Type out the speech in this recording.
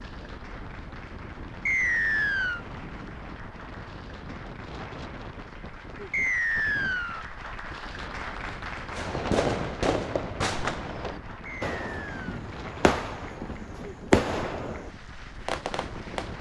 (no speech)